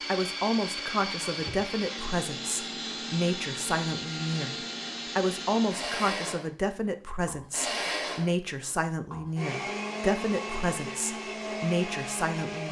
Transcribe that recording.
I was almost conscious of a definite presence, nature silently near. I was almost conscious of a definite presence, nature silently near. Definite presence, nature silently near.